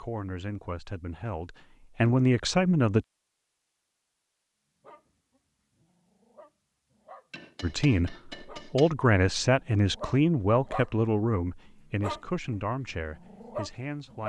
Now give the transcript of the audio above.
coroner's inquest had been held, and when the excitement of the routine, old Grannis sat in his clean, well-kept little room in his cushioned armchair, his hands lying